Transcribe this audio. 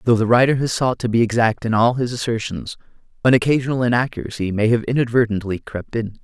Though the writer has sought to be exact in all his assertions, an occasional inaccuracy may have inadvertently crept in.